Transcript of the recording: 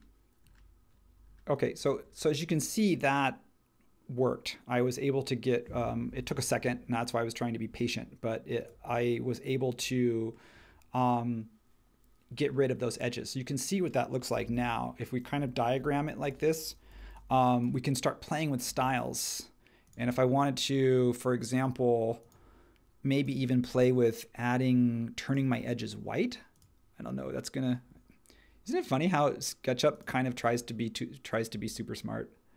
Okay, so as you can see, that worked. I was able to get, it took a second, and that's why I was trying to be patient, but I was able to get rid of those edges. So you can see what that looks like now. If we kind of diagram it like this, we can start playing with styles. And if I wanted to, for example, maybe even play with turning my edges white, I don't know, isn't it funny how SketchUp kind of tries to be super smart?